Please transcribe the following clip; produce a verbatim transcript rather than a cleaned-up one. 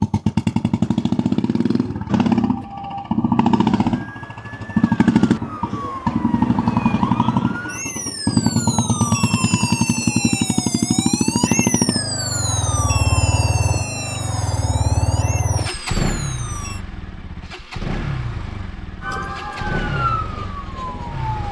(no speech)